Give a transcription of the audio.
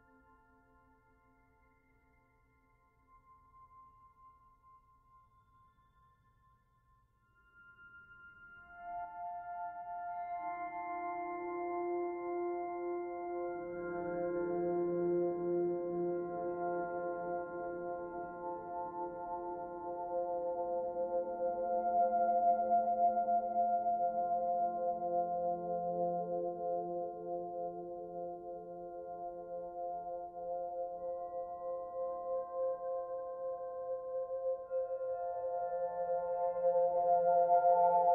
(no speech)